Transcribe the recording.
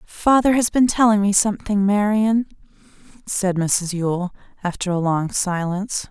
"Father has been telling me something, Marian," said Mrs. Yule, after a long silence.